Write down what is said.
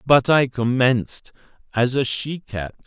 But I commenced as a she-cat.